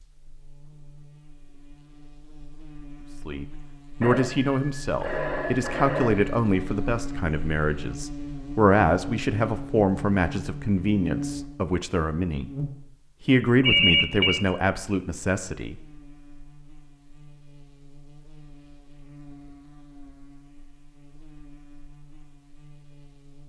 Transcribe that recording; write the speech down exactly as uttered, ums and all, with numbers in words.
sleep, nor does he know himself. It is calculated only for the best kind of marriages, whereas we should have a form for matches of convenience, of which there are many. He agreed with me that there was no absolute necessity.